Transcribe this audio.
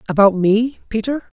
About me, Peter?